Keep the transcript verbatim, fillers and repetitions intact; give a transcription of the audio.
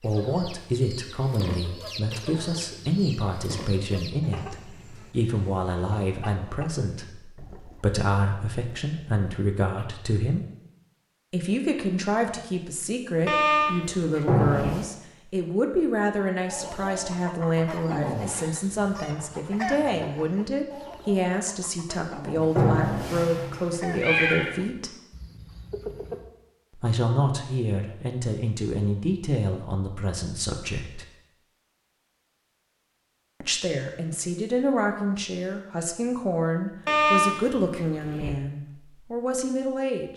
Or what is it commonly that gives us any participation in it, even while alive and present, but our affection and regard to him? If you could contrive to keep a secret, you two little girls, it would be rather a nice surprise to have the lamp arrive at Simpson's on Thanksgiving Day, wouldn't it? He asked as he tucked the old black robe closely over their feet. I shall not here enter into any detail on the present subject. There, and seated in a rocking chair, husking corn, was a good-looking young man. Or was he middle-aged?